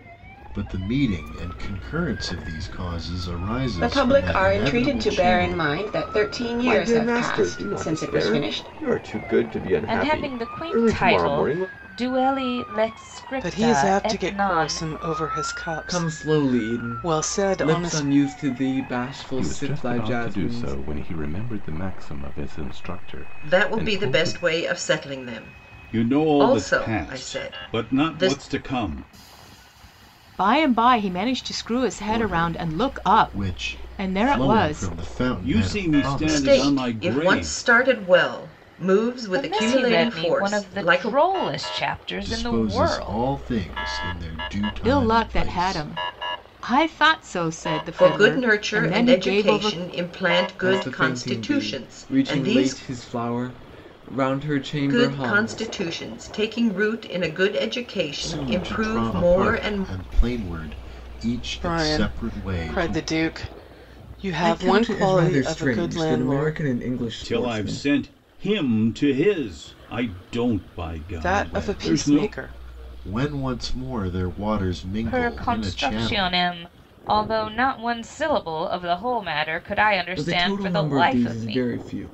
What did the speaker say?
But the meeting and concurrence of these causes arises. The public are entreated to bear in mind that 13 years have passed since it was finished. You are too good to be unhappy. And having the quaint title, Duelli Lex Scripta. But he is apt to get quarrelsome over his cups. Come slowly, Eden. Well said, Lips unused to thee, bashful, sip thy jasmines. He was just about to do so when he remembered the maxim of his instructor. That will be the best way of settling them. You know all that's past, I said, but not what's to come. By and by, he managed to screw his head around and look up. And there it was. You see me standing on my grave. If once started well, moves with accumulating force, one of the drollest chapters in the world. All things in their due time. Ill luck that had him. I thought so, said the fiddler. For good nurture and education implant good constitutions. Reaching late his flower. Round her chamber good constitutions, taking root in a good education, improve more and plain word, each in separate way. Cried the Duke. You have one quality of a good landlord. American and English till I've sent him to his. I don't, by God. That of a peacemaker. When once more their waters mingle in a channel. Although not one syllable of the whole matter could I understand for the life of me. Very few.